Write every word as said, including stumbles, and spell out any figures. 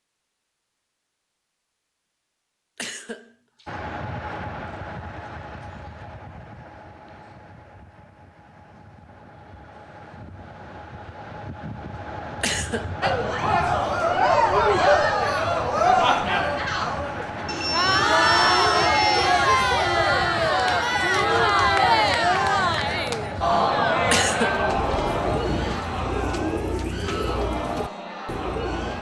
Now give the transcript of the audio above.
(no speech)